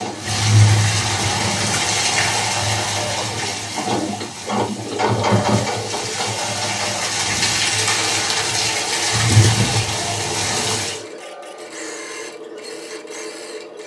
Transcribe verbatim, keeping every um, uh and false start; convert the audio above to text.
(no speech)